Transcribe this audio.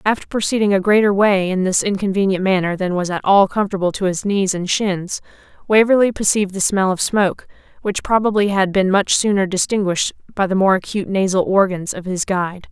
After proceeding a greater way in this inconvenient manner than was at all comfortable to his knees and shins, Waverley perceived the smell of smoke, which probably had been much sooner distinguished by the more acute nasal organs of his guide.